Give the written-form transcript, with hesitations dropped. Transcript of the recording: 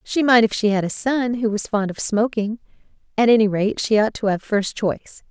She might if she had a son who was fond of smoking. At any rate, she ought to have first choice.